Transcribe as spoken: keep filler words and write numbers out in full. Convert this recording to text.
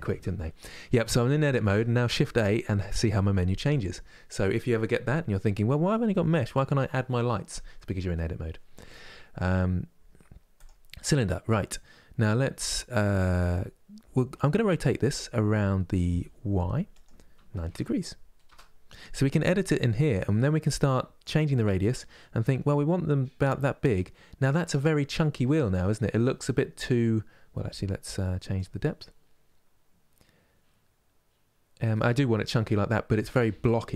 quick, didn't they? Yep, so I'm in edit mode, and now Shift A and see how my menu changes. So if you ever get that and you're thinking, well, why have I only got mesh? Why can't I add my lights? It's because you're in edit mode. Um, cylinder, right. Now let's, uh, we'll, I'm going to rotate this around the Y, ninety degrees. So we can edit it in here, and then we can start changing the radius and think, well, we want them about that big. Now that's a very chunky wheel now, isn't it? It looks a bit too, well, actually, let's uh, change the depth. Um, I do want it chunky like that, but it's very blocky.